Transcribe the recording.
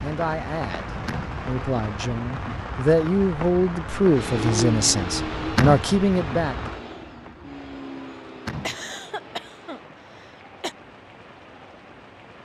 And I add, replied Joan, that you hold the proof of his innocence and are keeping it back.